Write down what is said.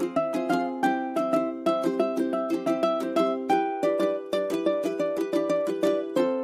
(no speech)